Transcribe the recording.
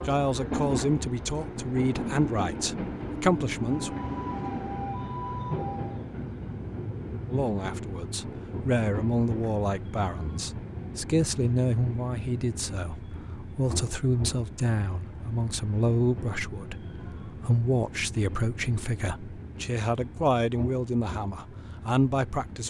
Giles had caused him to be taught to read and write. Accomplishments, long afterwards, rare among the warlike barons. Scarcely knowing why he did so, Walter threw himself down among some low brushwood and watched the approaching figure, which he had acquired in wielding the hammer, and by practice